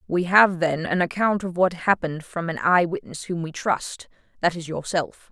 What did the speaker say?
We have, then, an account of what happened from an eyewitness whom we trust. That is yourself.